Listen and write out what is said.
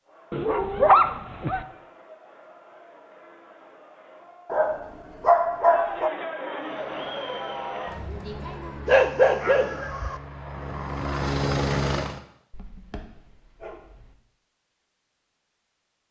(no speech)